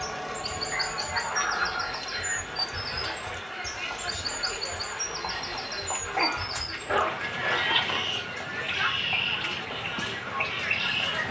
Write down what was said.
(no speech)